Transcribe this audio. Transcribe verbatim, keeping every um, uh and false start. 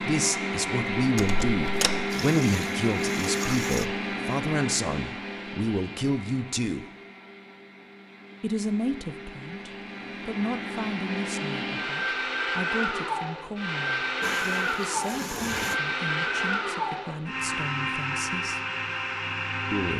This is what we will do. When we have killed these people, father and son, we will kill you too. It is a native plant, but not found in this neighborhood. I brought it from Cornwall, where it is so plentiful in the chinks of the granite stone fences. Really?